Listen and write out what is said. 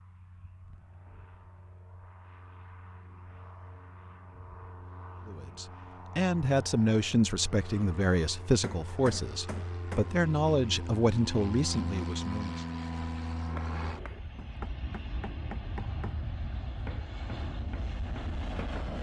and had some notions respecting the various physical forces, but their knowledge of what until recently was known as